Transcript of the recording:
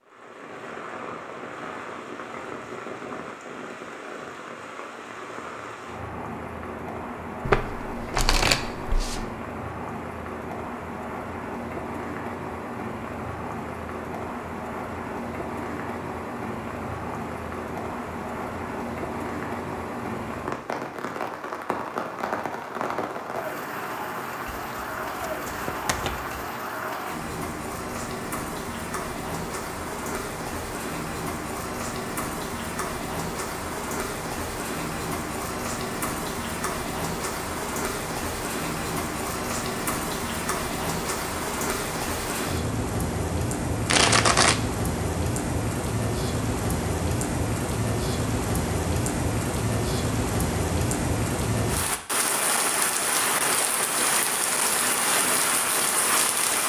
(no speech)